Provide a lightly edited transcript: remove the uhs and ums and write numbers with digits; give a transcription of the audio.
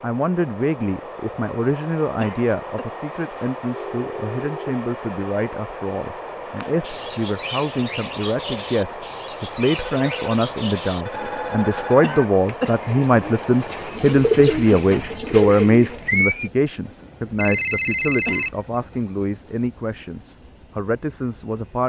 I wondered vaguely if my original idea of a secret entrance to a hidden chamber could be right after all, and if we were housing some erratic guest who played pranks on us in the dark and destroyed the wall that he might listen hidden safely away to our amazed investigation. Recognized the futility of asking Louise any questions. Her reticence was a part